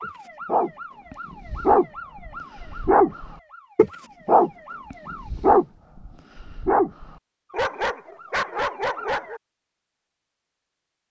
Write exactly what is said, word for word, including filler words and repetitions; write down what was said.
(no speech)